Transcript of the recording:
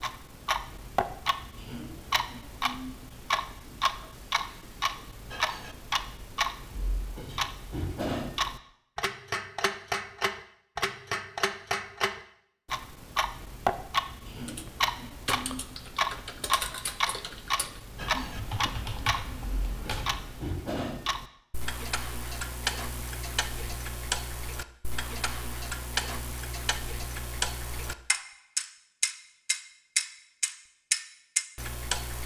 (no speech)